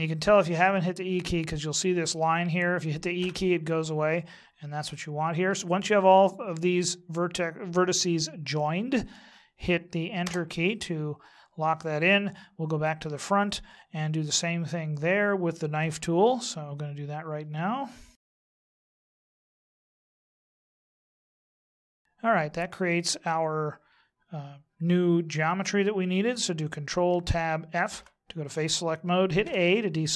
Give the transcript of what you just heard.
You can tell if you haven't hit the E key because you'll see this line here. If you hit the E key, it goes away, and that's what you want here. So once you have all of these vertices joined, hit the Enter key to lock that in. We'll go back to the front and do the same thing there with the knife tool. So I'm going to do that right now. All right, that creates our new geometry that we needed. So do Control Tab F to go to face select mode, hit A to deselect